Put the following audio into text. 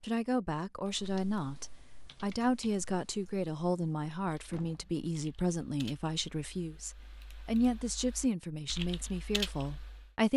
Should I go back, or should I not? I doubt he has got too great a hold in my heart for me to be easy presently if I should refuse. And yet this gypsy information makes me fearful.